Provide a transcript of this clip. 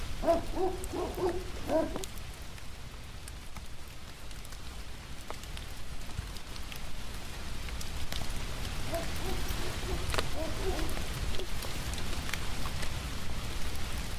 (no speech)